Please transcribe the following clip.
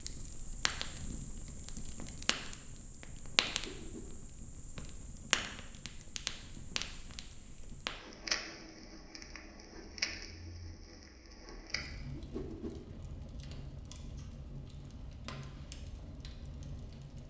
(no speech)